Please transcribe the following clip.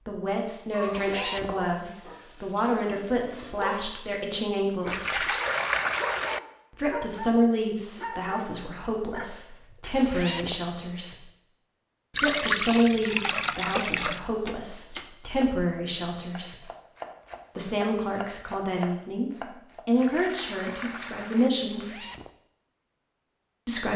The wet snow drenched their gloves. The water underfoot splashed their itching ankles. Dripped of summer leaves, the houses were hopeless, temporary shelters. Dripped of summer leaves, the houses were hopeless, temporary shelters. The Sam Clarks called that evening and encouraged her to describe the missions.